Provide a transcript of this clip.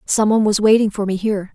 Someone was waiting for me here.